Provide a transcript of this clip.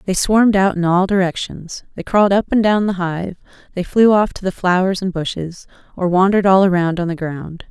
They swarmed out in all directions. They crawled up and down the hive. They flew off to the flowers and bushes, or wandered all around on the ground.